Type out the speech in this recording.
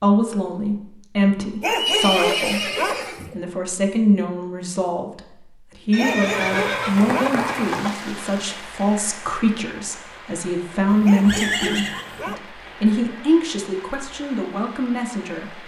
Always lonely, empty, sorrowful, and for a second Gnome resolved that he would have no more dealings with such false creatures as he had found men to be. And he anxiously questioned the welcome messenger